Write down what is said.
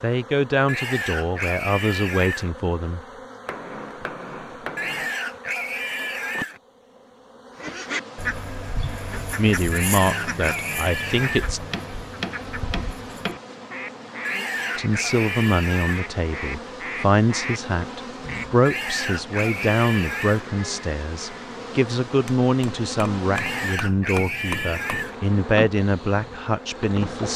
They go down to the door where others are waiting for them. Merely remark that I think it's in silver money on the table, finds his hat, gropes his way down the broken stairs, gives a good morning to some rat-ridden doorkeeper, in bed in a black hutch beneath the